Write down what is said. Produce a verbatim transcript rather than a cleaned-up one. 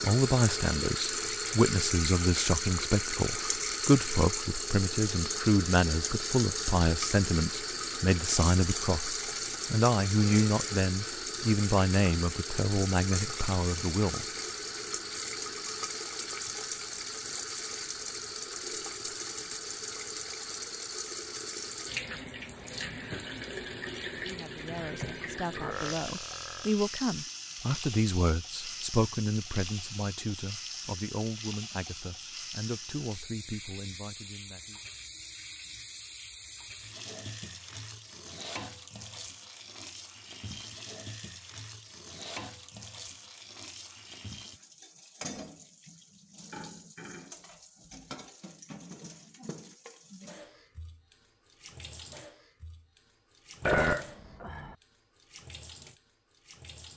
All the bystanders, witnesses of this shocking spectacle, good folk with primitive and crude manners but full of pious sentiments, made the sign of the cross, and I, who knew not then, even by name, of the terrible magnetic power of the will, stuff out below. We will come. After these words, spoken in the presence of my tutor, of the old woman Agatha, and of two or three people invited in that evening.